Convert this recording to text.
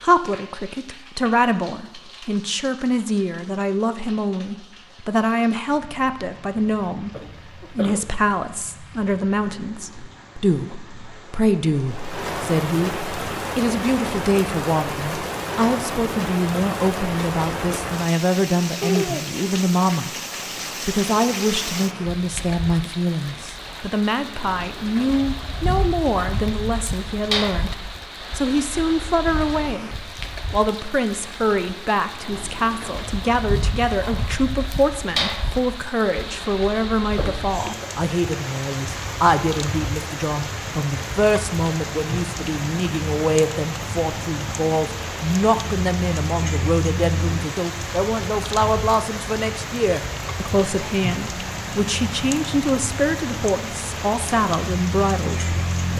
Hop, little cricket, to Ratibor, and chirp in his ear that I love him only, but that I am held captive by the gnome in his palace under the mountains. Do, pray do, said he. It is a beautiful day for walking. I have spoken to you more openly about this than I have ever done to anybody, even to Mama, because I have wished to make you understand my feelings. But the magpie knew no more than the lesson he had learned, so he soon fluttered away, while the prince hurried back to his castle to gather together a troop of horsemen full of courage for whatever might befall. I hated noise. I did indeed, Mr. John. From the first moment when you used to be nigging away at them fortune balls, knocking them in among the rhododendrons as though there weren't no flower blossoms for next year. Close at hand, which she changed into a spirited horse, all saddled and bridled.